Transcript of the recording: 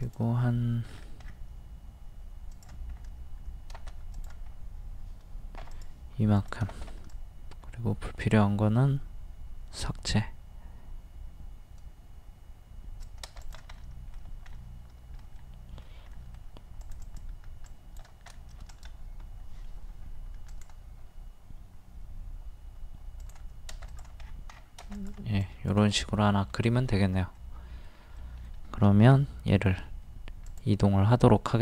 그리고 한 이만큼, 그리고 불필요한 거는 삭제. 예, 이런 식으로 하나 그리면 되겠네요. 그러면 얘를 이동을 하도록 하겠습니다.